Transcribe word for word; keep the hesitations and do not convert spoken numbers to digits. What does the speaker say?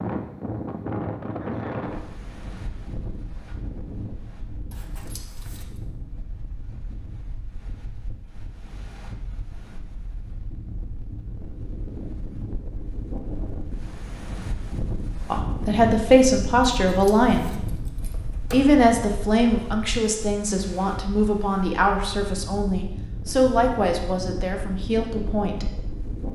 That had the face and posture of a lion. Even as the flame of unctuous things is wont to move upon the outer surface only, so likewise was it there from heel to point.